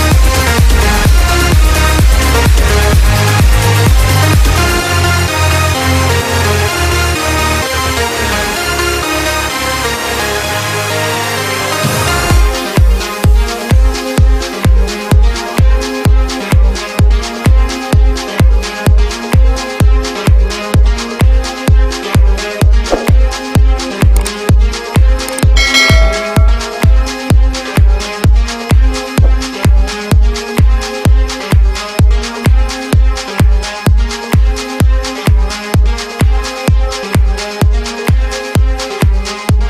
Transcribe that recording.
(no speech)